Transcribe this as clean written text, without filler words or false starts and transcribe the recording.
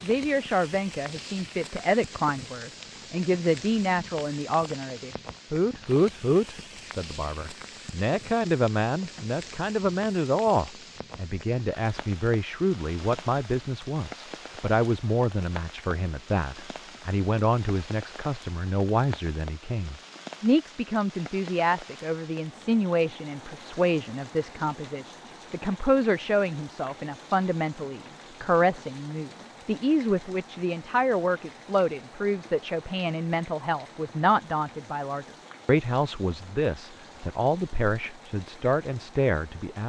Xavier Charvenka has seen fit to edit Kleinworth and gives a D natural in the Augenrede. Hoot, said the barber. Not kind of a man at all, and began to ask me very shrewdly what my business was. But I was more than a match for him at that, and he went on to his next customer no wiser than he came. Niecks becomes enthusiastic over the insinuation and persuasion of this composition, the composer showing himself in a fundamentally caressing mood. The ease with which the entire work is floated proves that Chopin in mental health was not daunted by larger. Great house was this, that all the parish should start and stare to be